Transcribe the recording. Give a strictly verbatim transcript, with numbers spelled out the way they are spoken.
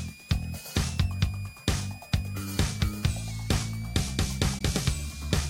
(no speech)